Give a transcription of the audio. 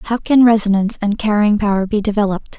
How can resonance and carrying power be developed?